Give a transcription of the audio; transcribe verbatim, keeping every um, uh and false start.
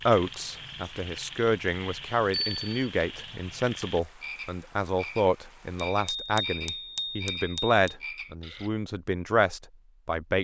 Oates, after his scourging, was carried into Newgate insensible, and, as all thought, in the last agony. He had been bled, and his wounds had been dressed, by Bateman.